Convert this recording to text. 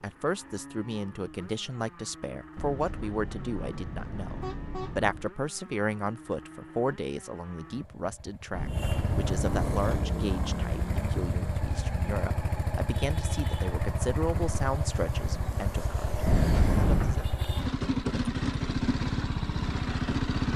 At first, this threw me into a condition like despair, for what we were to do I did not know. But after persevering on foot for 4 days along the deep rusted track, which is of that large gauge type peculiar to Eastern Europe, I began to see that there were considerable sound stretches and took heart.